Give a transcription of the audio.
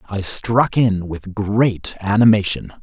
I struck in with great animation.